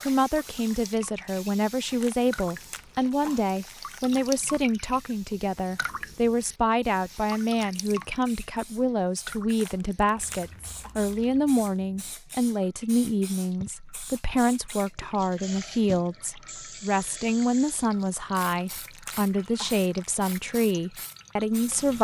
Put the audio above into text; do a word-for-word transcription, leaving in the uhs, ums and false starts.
Her mother came to visit her whenever she was able, and one day, when they were sitting talking together, they were spied out by a man who had come to cut willows to weave into baskets. Early in the morning and late in the evenings, the parents worked hard in the fields, resting when the sun was high, under the shade of some tree, letting survive.